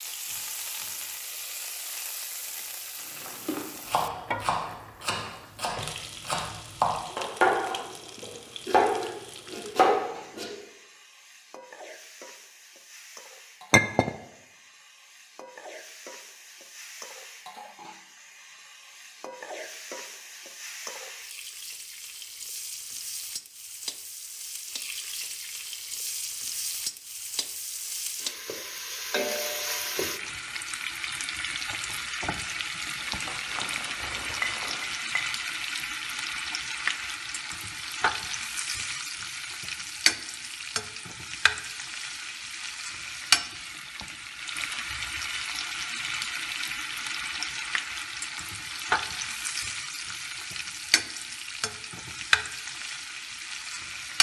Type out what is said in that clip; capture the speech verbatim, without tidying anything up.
(no speech)